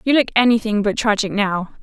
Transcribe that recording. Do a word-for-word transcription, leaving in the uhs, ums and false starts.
You look anything but tragic now.